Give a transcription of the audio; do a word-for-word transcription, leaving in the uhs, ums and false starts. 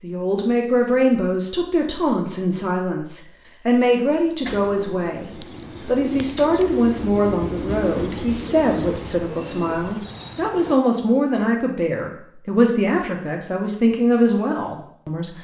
The old maker of rainbows took their taunts in silence and made ready to go his way. But as he started once more along the road, he said with a cynical smile, "That was almost more than I could bear. It was the after effects I was thinking of as well."